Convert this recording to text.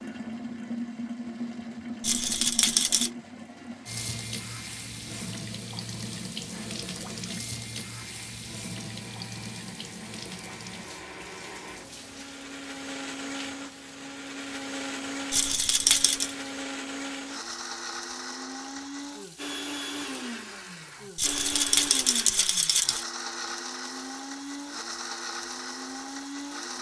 (no speech)